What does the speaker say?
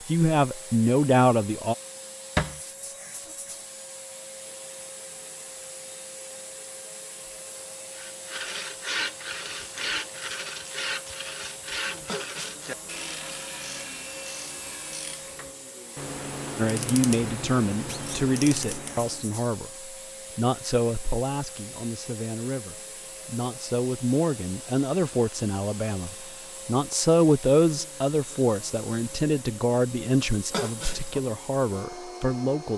You have no doubt of the as you may determine to reduce it. Charleston Harbor. Not so with Pulaski on the Savannah River. Not so with Morgan and other forts in Alabama. Not so with those other forts that were intended to guard the entrance of a particular harbor for local